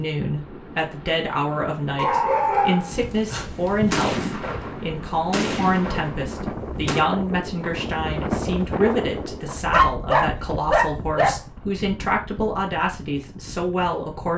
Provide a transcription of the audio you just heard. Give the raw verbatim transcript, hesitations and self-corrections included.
noon, at the dead hour of night, in sickness or in health, in calm or in tempest, the young Metzengerstein seemed riveted to the saddle of that colossal horse, whose intractable audacities so well accorded